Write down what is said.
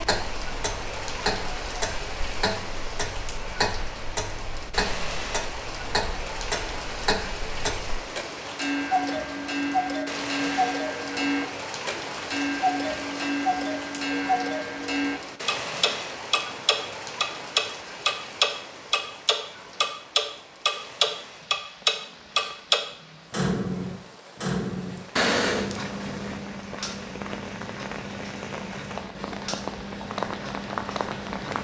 (no speech)